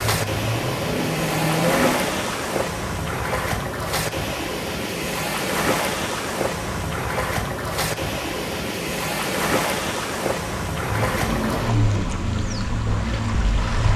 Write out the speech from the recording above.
(no speech)